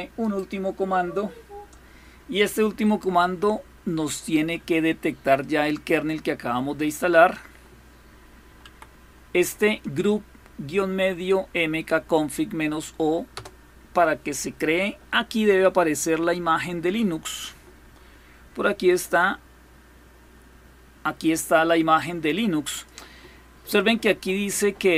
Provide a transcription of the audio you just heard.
un último comando, y este último comando nos tiene que detectar ya el kernel que acabamos de instalar. Este group-medio mkconfig-o, para que se cree, aquí debe aparecer la imagen de Linux. Por aquí está la imagen de Linux. Observen que aquí dice que